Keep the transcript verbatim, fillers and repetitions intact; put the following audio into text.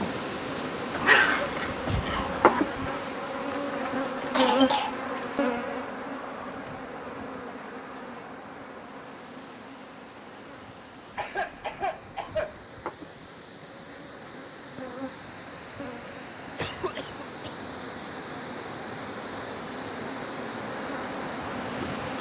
(no speech)